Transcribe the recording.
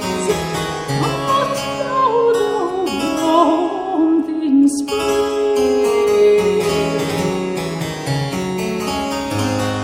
(no speech)